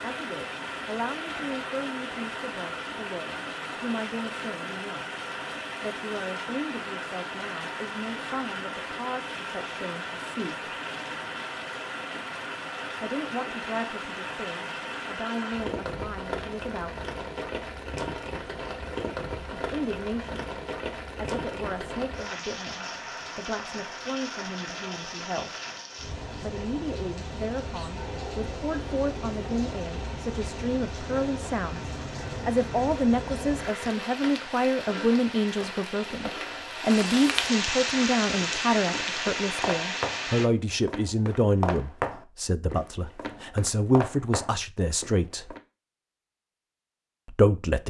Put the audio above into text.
As it is, allow me to refer you to Mr. Buck, the lawyer, whom I don't certainly know. That you are ashamed of yourself now is no sign that the cause for such shame has ceased. I didn't want to drag her to the stage. A dying man must mind what he is about. With indignation, as if it were a snake that had bitten him, the blacksmith flung from him the hand he held. But immediately thereupon was poured forth on the dim air such a stream of pearly sounds, as if all the necklaces of some heavenly choir of women angels were broken, and the beads came pelting down in a cataract of hurtless hair. Her ladyship is in the dining room, said the butler, and Sir Wilfrid was ushered there straight. Don't let